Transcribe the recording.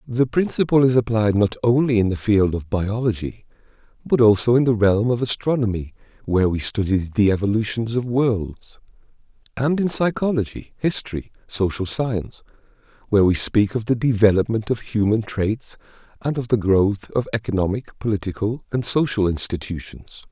The principle is applied not only in the field of biology, but also in the realm of astronomy, where we study the evolutions of worlds, and in psychology, history, social science, where we speak of the development of human traits and of the growth of economic, political, and social institutions.